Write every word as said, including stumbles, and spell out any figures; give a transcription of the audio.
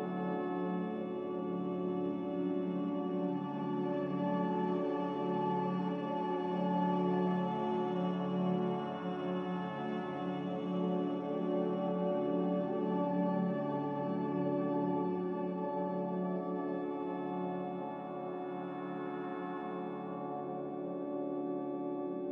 (no speech)